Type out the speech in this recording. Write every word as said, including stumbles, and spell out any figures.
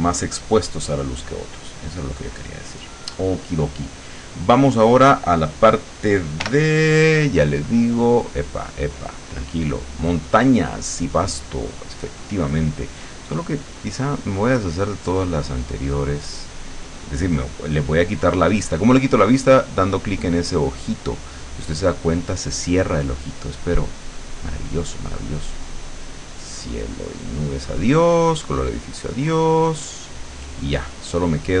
más expuestos a la luz que otros. Eso es lo que yo quería decir. Okidoki. Vamos ahora a la parte de, ya les digo, epa, epa, tranquilo, montañas y pasto, efectivamente. Solo que quizá me voy a deshacer de todas las anteriores. Es decir, me, le voy a quitar la vista. ¿Cómo le quito la vista? Dando clic en ese ojito. Si usted se da cuenta, se cierra el ojito. Espero. Maravilloso, maravilloso. Cielo y nubes, adiós. Color edificio, adiós. Y ya, solo me queda